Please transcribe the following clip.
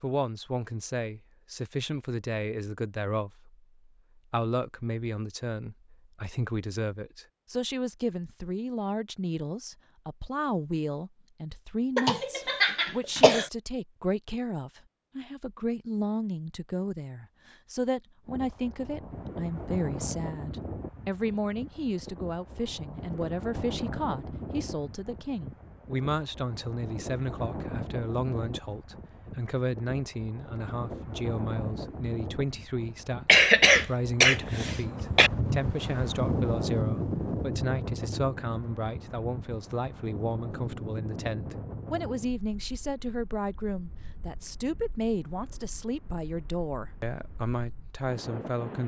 For once, one can say, sufficient for the day is the good thereof. Our luck may be on the turn. I think we deserve it. So she was given 3 large needles, a plough wheel, and 3 nuts, which she was to take great care of. I have a great longing to go there, so that when I think of it, I am very sad. Every morning he used to go out fishing, and whatever fish he caught, he sold to the king. We marched on till nearly 7 o'clock after a long lunch halt, and covered 19.5 geomiles, nearly 23 stats, rising 800 feet. Temperature has dropped below zero, but tonight it is so calm and bright that one feels delightfully warm and comfortable in the tent. When it was evening, she said to her bridegroom, "That stupid maid wants to sleep by your door." Yeah, and my tiresome fellow